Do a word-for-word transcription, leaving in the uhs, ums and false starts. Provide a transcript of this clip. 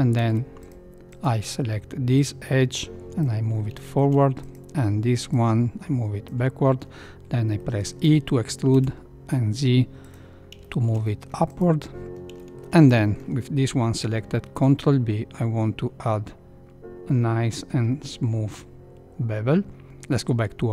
and then I select this edge and I move it forward, and this one I move it backward. Then I press E to extrude and Z to move it upward. And then with this one selected, control B, I want to add a nice and smooth bevel. Let's go back to